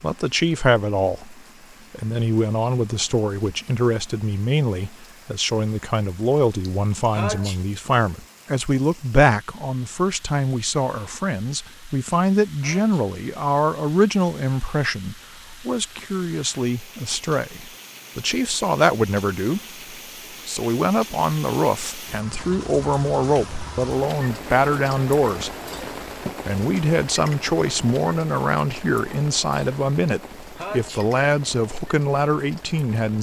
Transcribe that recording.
Let the chief have it all." And then he went on with the story, which interested me mainly as showing the kind of loyalty one finds among these firemen. As we look back on the first time we saw our friends, we find that generally our original impression was curiously astray. The chief saw that would never do, so we went up on the roof and threw over more rope, let alone batter down doors. And we'd had some choice morning around here inside of a minute if the lads of Hook and Ladder 18 hadn't